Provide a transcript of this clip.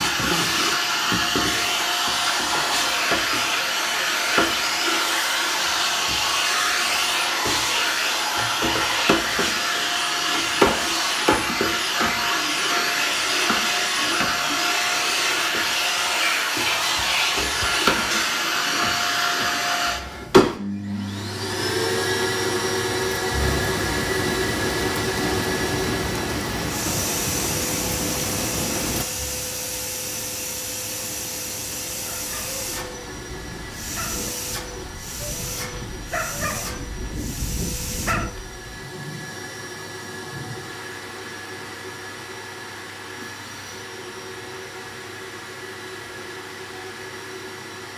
(no speech)